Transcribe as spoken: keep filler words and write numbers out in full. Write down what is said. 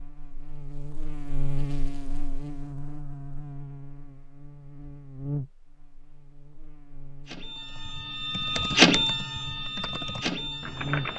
(no speech)